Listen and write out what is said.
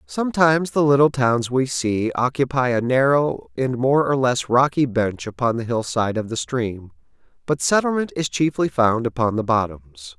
Sometimes the little towns we see occupy a narrow and more or less rocky bench upon the hillside of the stream, but settlement is chiefly found upon the bottoms.